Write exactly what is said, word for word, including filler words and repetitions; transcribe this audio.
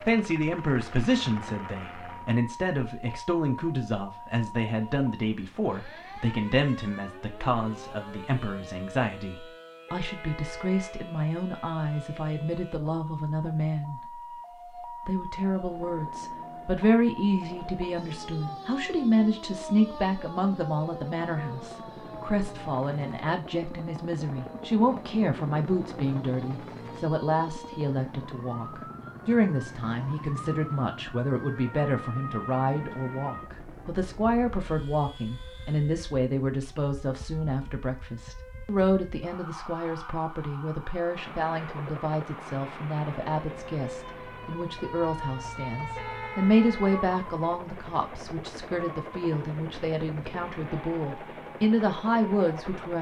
"Fancy the Emperor's position," said they, and instead of extolling Kutuzov as they had done the day before, they condemned him as the cause of the Emperor's anxiety. "I should be disgraced in my own eyes if I admitted the love of another man." They were terrible words, but very easy to be understood. How should he manage to sneak back among them all at the manor house, crestfallen and abject in his misery? "She won't care for my boots being dirty." So at last he elected to walk. During this time he considered much whether it would be better for him to ride or walk. But the squire preferred walking, and in this way they were disposed of soon after breakfast. The road at the end of the squire's property, where the parish of Allington divides itself from that of Abbot's Guest, in which the Earl's house stands, and made his way back along the copse which skirted the field in which they had encountered the bull, into the high woods which were